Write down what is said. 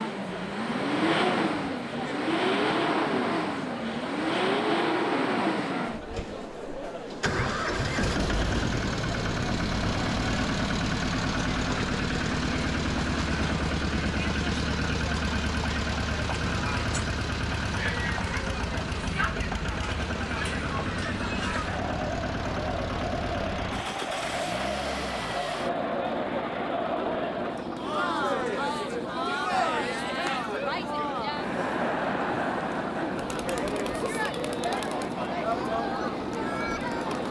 (no speech)